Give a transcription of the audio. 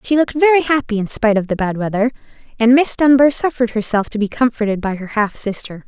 She looked very happy in spite of the bad weather, and Miss Dunbar suffered herself to be comforted by her half-sister.